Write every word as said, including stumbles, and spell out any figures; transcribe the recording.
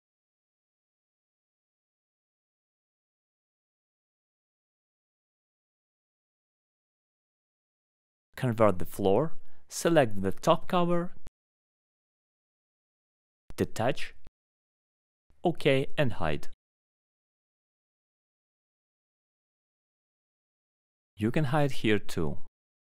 Convert the floor, select the top cover, detach, OK and hide. You can hide here too.